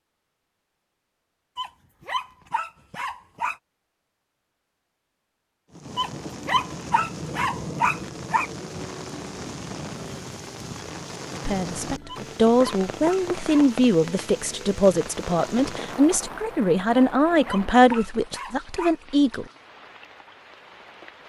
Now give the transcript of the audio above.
Pair of spectacled doors were well within view of the fixed deposits department, and Mr. Gregory had an eye compared with which that of an eagle.